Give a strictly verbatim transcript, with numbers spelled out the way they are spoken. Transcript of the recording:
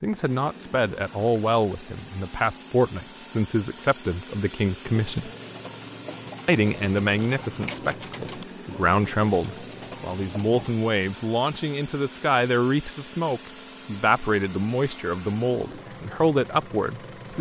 Things had not sped at all well with him in the past fortnight since his acceptance of the King's commission. Exciting and a magnificent spectacle, the ground trembled, while these molten waves, launching into the sky their wreaths of smoke, evaporated the moisture of the mold and hurled it upward